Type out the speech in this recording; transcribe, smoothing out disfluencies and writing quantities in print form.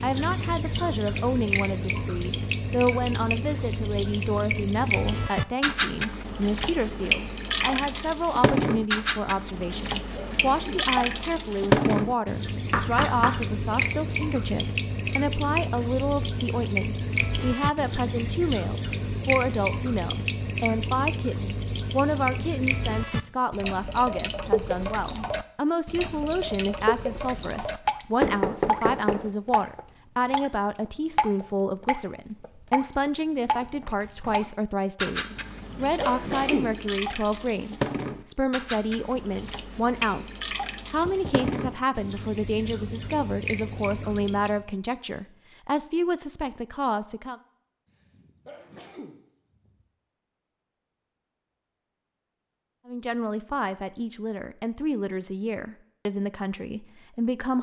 I have not had the pleasure of owning one of this breed, though when on a visit to Lady Dorothy Neville at Dangstein, near Petersfield, I had several opportunities for observation. Wash the eyes carefully with warm water, dry off with a soft silk handkerchief, and apply a little of the ointment. We have at present 2 males, 4 adult females, and 5 kittens. One of our kittens sent to Scotland last August has done well. A most useful lotion is acid sulphurous, 1 ounce to 5 ounces of water, adding about a teaspoonful of glycerin, and sponging the affected parts twice or thrice daily. Red oxide of mercury 12 grains. Spermaceti ointment 1 ounce. How many cases have happened before the danger was discovered is of course only a matter of conjecture, as few would suspect the cause to come. Having generally 5 at each litter and 3 litters a year, live in the country and become